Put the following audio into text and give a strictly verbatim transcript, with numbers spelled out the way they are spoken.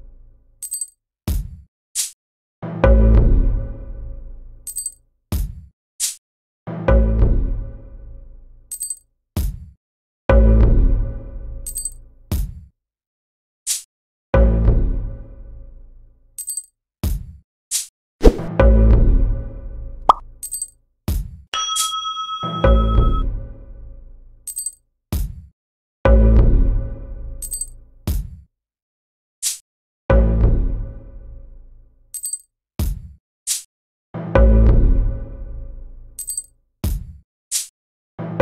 (no speech)